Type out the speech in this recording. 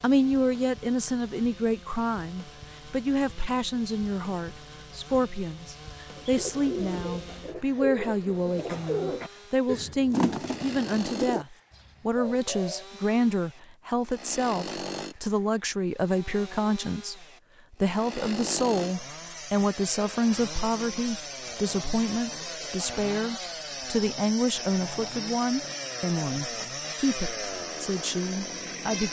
I mean, you are yet innocent of any great crime, but you have passions in your heart, scorpions. They sleep now. Beware how you awaken them. They will sting you, even unto death. What are riches, grandeur, health itself, to the luxury of a pure conscience, the health of the soul, and what the sufferings of poverty, disappointment, despair, to the anguish of an afflicted one? Keep it, said she. I